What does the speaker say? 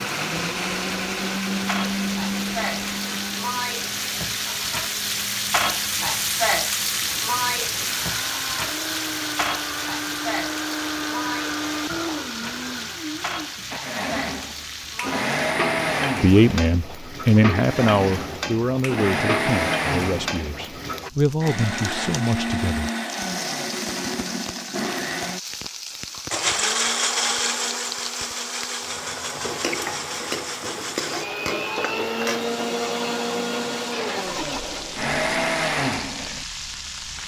The 8 man, and in half an hour, they were on their way to the camp of the rescuers. We have all been through so much together.